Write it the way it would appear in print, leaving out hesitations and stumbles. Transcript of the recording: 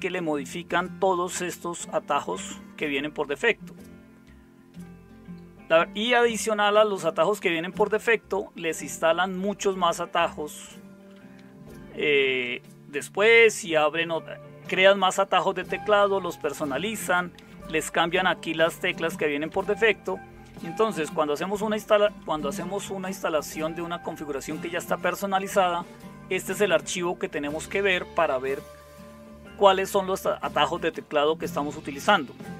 que le modifican todos estos atajos que vienen por defecto. Y adicional a los atajos que vienen por defecto, les instalan muchos más atajos después, y crean más atajos de teclado, los personalizan, les cambian aquí las teclas que vienen por defecto. Entonces cuando hacemos una instalación de una configuración que ya está personalizada, este es el archivo que tenemos que ver para ver cuáles son los atajos de teclado que estamos utilizando.